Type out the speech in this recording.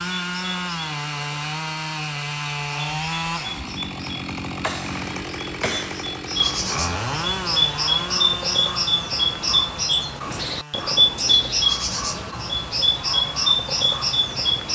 (no speech)